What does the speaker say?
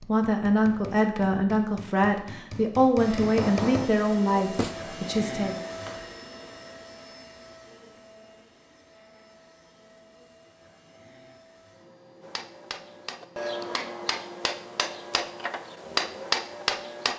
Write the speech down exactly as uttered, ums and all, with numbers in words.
Mother and Uncle Edgar and Uncle Fred, they all went away and lived their own lives, which is dead.